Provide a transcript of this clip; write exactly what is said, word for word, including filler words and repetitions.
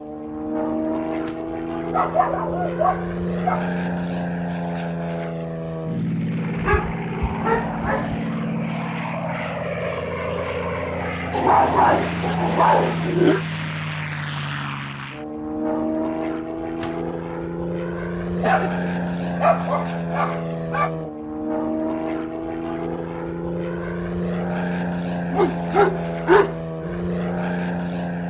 (no speech)